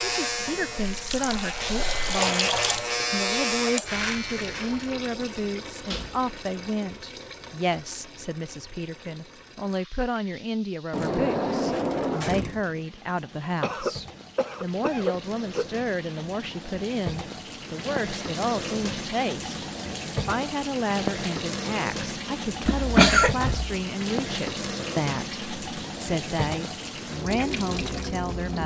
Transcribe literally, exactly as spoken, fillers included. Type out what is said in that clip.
Little spiderkins put on her cake bones, and the little boys got into their india rubber boots, and off they went. "Yes," said Missus Peterkin, "only put on your india rubber boots," and they hurried out of the house. The more the old woman stirred, and the more she put in, the worse it all seemed to taste. "If I had a lather and an axe I could cut away the plastering and reach it." "That," said they, and ran home to tell their mother.